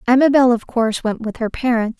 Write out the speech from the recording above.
Amabel, of course, went with her parents,